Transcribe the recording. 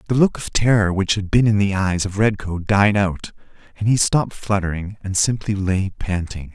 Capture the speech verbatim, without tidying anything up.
The look of terror which had been in the eyes of Redcoat died out, and he stopped fluttering and simply lay panting.